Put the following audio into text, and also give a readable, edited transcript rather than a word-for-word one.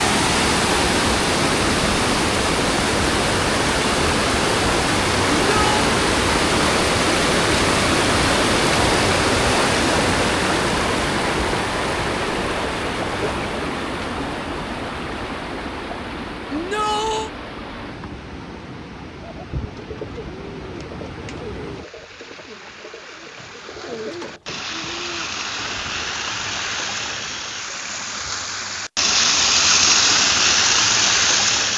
(no speech)